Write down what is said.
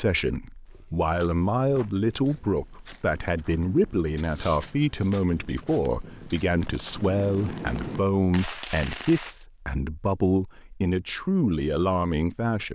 session, while a mild little brook that had been rippling at our feet a moment before began to swell and foam and hiss and bubble in a truly alarming fashion.